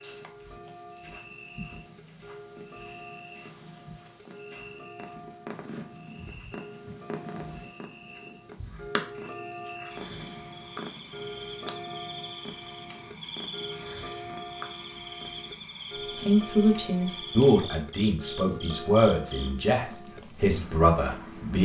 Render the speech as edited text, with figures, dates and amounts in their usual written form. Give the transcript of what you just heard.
Noor ad Deen spoke these words in jest, his brother